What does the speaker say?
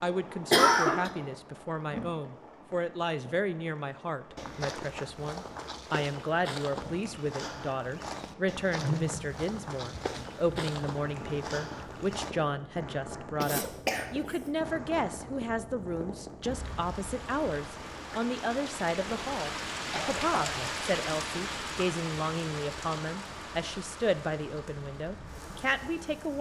I would consult your happiness before my own, for it lies very near my heart, my precious one. I am glad you are pleased with it, daughter, returned Mr. Dinsmore, opening the morning paper, which John had just brought up. You could never guess who has the rooms just opposite ours, on the other side of the hall. Papa, said Elsie, gazing longingly upon them, as she stood by the open window, can't we take a walk?